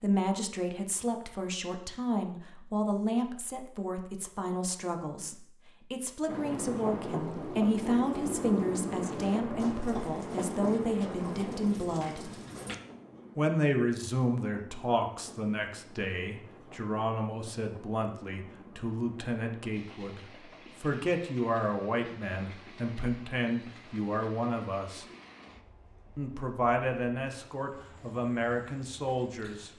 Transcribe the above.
The magistrate had slept for a short time while the lamp set forth its final struggles. Its flickerings awoke him, and he found his fingers as damp and purple as though they had been dipped in blood. When they resumed their talks the next day, Geronimo said bluntly to Lieutenant Gatewood, "Forget you are a white man and pretend you are one of us," and provided an escort of American soldiers.